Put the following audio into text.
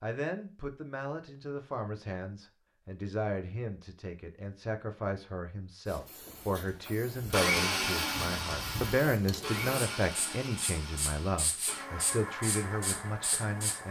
I then put the mallet into the farmer's hands, and desired him to take it and sacrifice her himself, for her tears and bellowing pierced my heart. The barrenness did not effect any change in my love. I still treated her with much kindness